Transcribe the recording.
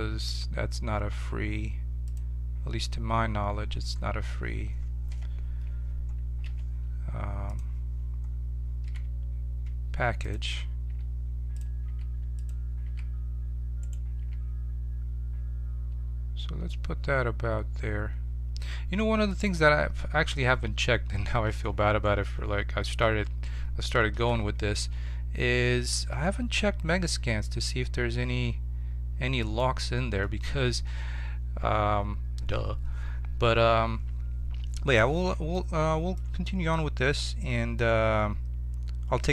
because that's not a free, at least to my knowledge, it's not a free package. So let's put that about there. You know, one of the things that I actually haven't checked, and now I feel bad about it, for like I started going with this, is I haven't checked Megascans to see if there's any locks in there, because duh. But yeah, we'll continue on with this, and I'll take